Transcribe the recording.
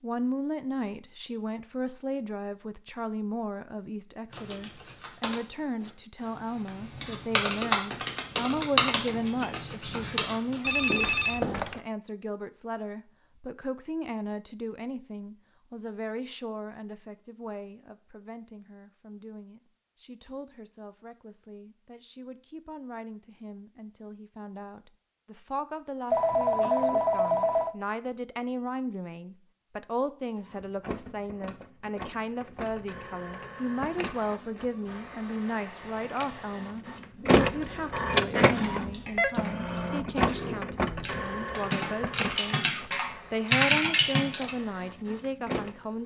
One moonlit night she went for a sleigh drive with Charlie Moore of East Exeter, and returned to tell Alma that they were married. Alma would have given much if she could only have induced Anna to answer Gilbert's letter, but coaxing Anna to do anything was a very sure and effective way of preventing her from doing it. She told herself recklessly that she would keep on writing to him until he found out. The fog of the last 3 weeks was gone, neither did any rhyme remain, but all things had a look of sameness and a kind of furzy color. You might as well forgive me and be nice right off, Alma, because you'd have to do it anyway in time. He changed countenance, and, while they both listened, they heard on the stillness of the night music of uncommon